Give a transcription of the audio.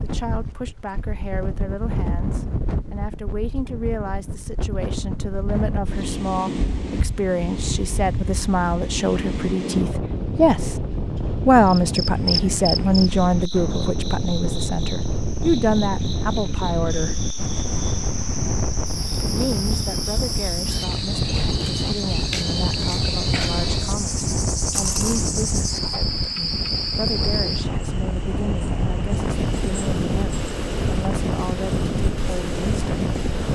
The child pushed back her hair with her little hands, and after waiting to realize the situation to the limit of her small experience, she said with a smile that showed her pretty teeth, "Yes." "Well, Mr. Putney," he said when he joined the group of which Putney was the center, "you done that apple pie order." It means that Brother Gerrish thought Mr. Putney was hitting at him in that talk about the large comet. And it means business, said Putney. Brother Gerrish has made a beginning, and I guess it's the beginning of the end, unless you're all ready to take hold of wisdom.